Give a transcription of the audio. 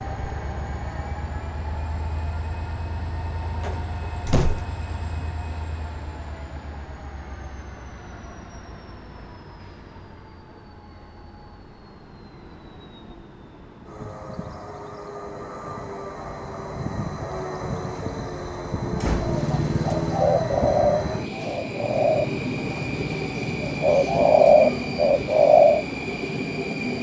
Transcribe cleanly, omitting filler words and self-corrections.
(no speech)